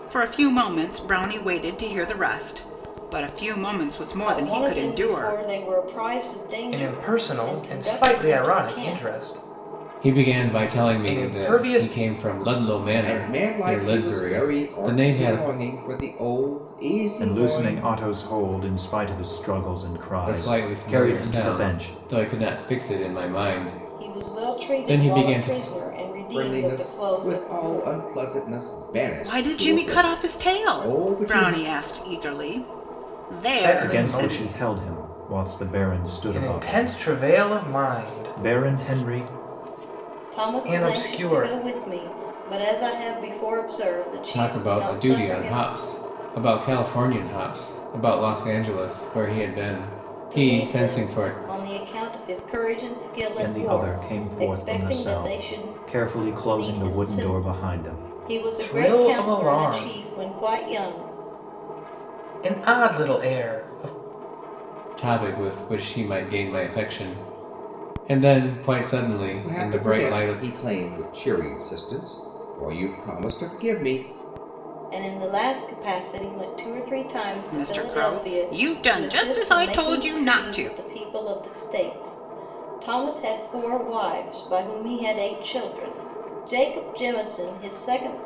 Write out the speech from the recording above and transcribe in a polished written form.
For a few moments Brownie waited to hear the rest, but a few moments was more than he could endure. They were apprised of danger. An impersonal and slightly ironic interest. He began by telling me that he came from Ludlow Manor near Ledbury. The name had and loosening Otto's hold in spite of his struggles and cries, carried him to the bench, though I could not fix it in my mind. He was well treated. Then he began to with all unpleasantness banished. Why did Jimmy cut off his tail? Brownie asked eagerly. There, against which he held him, whilst the Baron stood above him. Intense travail of mind. Baron Henry. Thomas was anxious to go with me, but as I have before observed, the chiefs talk about the duty on hops, about Californian hops, about Los Angeles, where he had been. He fencing for it. On the account of his courage and skill in war, the other came forth from the cell, carefully closing the wooden door behind him. He was a great counselor and a chief when quite young. An odd little air of topic with which he might gain my affection. And then, quite suddenly, in the bright light of... He claimed with cheery insistence, for you promised to forgive me. And in the last capacity went 2 or 3 times to Philadelphia. Crow, you've done just as I told you not to. The people of the states. Thomas had 4 wives, by whom he had 8 children. Jacob Jemison, his second